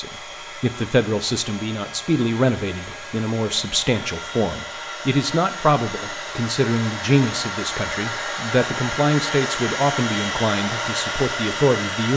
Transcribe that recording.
if the federal system be not speedily renovated in a more substantial form. It is not probable, considering the genius of this country, that the complying states would often be inclined to support the authority of the